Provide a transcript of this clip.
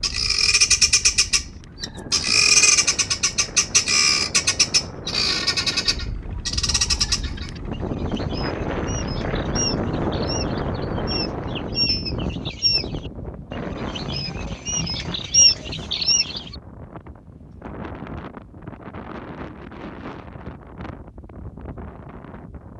(no speech)